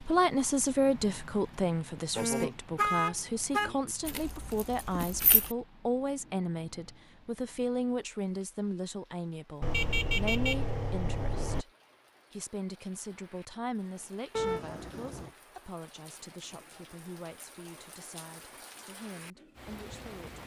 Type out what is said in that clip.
Politeness is a very difficult thing for this respectable class, who see constantly before their eyes people always animated with a feeling which renders them little amiable, namely interest. You spend a considerable time in the selection of articles. Apologise to the shopkeeper who waits for you to decide the hand in which they ought to